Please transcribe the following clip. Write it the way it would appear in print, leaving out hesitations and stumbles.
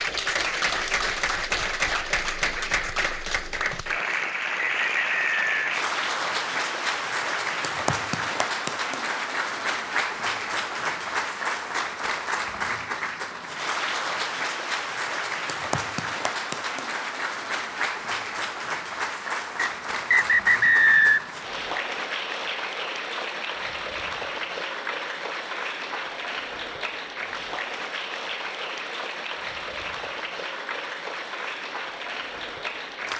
(no speech)